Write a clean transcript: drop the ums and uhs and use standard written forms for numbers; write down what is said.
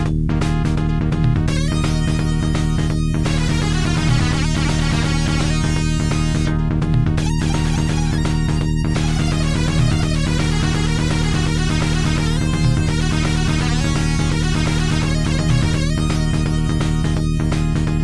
(no speech)